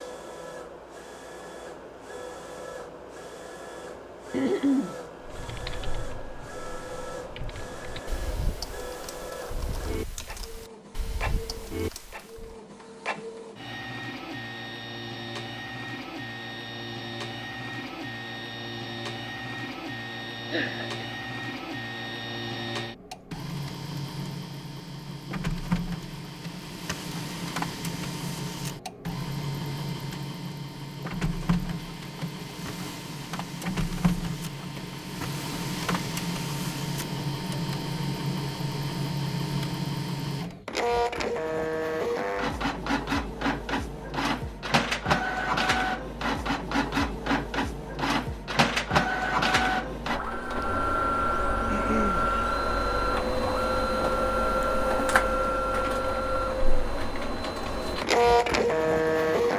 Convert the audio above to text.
(no speech)